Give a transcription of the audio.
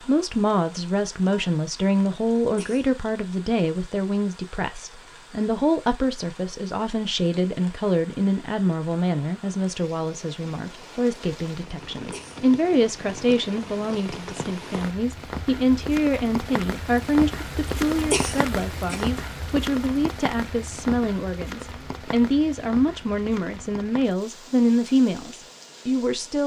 Most moths rest motionless during the whole or greater part of the day with their wings depressed, and the whole upper surface is often shaded and colored in an admirable manner, as Mr. Wallace has remarked, for escaping detection. In various crustaceans belonging to distinct families, the anterior antennae are furnished with peculiar thread-like bodies, which are believed to act as smelling organs, and these are much more numerous in the males than in the females. You were still